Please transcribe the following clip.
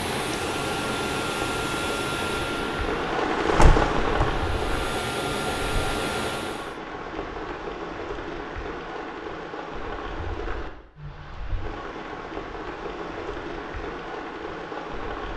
(no speech)